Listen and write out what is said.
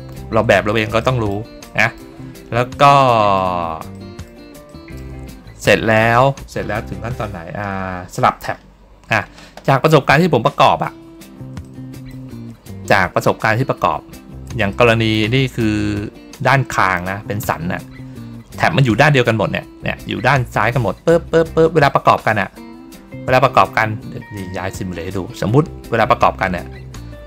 เราแบบเราเองก็ต้องรู้นะแล้วก็เสร็จแล้วถึงขั้นตอนไหนสลับแท็บจากประสบการณ์ที่ผมประกอบอย่างกรณีนี่คือด้านคางนะเป็นสันนะแท็บมันอยู่ด้านเดียวกันหมดเนี่ยอยู่ด้านซ้ายกันหมดปึ๊บเวลาประกอบกันนี่ย้ายซิมูเลตให้ดูสมมุติเวลาประกอบกันเนี่ย